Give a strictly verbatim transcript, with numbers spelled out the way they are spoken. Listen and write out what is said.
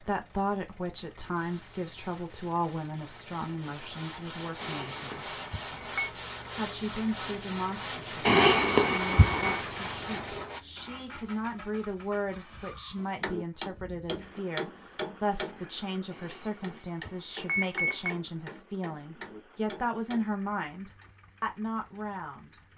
that thought which at times gives trouble to all women of strong emotions would work miracles. Had she been too demonstrative and maybe thus too cheap, she could not breathe a word which might be interpreted as fear, lest the change of her circumstances should make a change in his feeling. Yet that was in her mind. That not round.